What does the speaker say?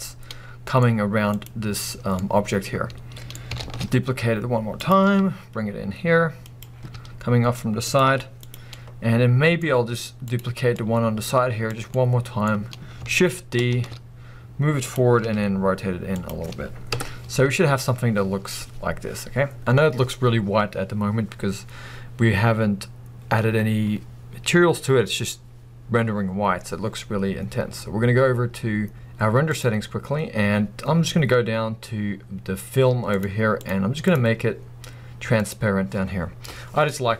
coming around this object here. Duplicate it one more time, bring it in here, coming off from the side, and then maybe I'll just duplicate the one on the side here just one more time, Shift D, move it forward and then rotate it in a little bit. So we should have something that looks like this, okay? I know it looks really white at the moment because we haven't added any materials to it, it's just rendering white, so it looks really intense. So we're gonna go over to our render settings quickly, and I'm just gonna go down to the film over here, and I'm just gonna make it transparent down here. I just like